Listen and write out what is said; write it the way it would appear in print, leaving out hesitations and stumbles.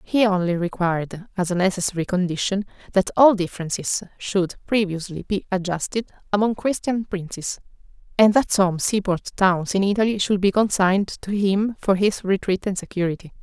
He only required, as a necessary condition, that all differences should previously be adjusted among Christian princes, and that some seaport towns in Italy should be consigned to him for his retreat and security.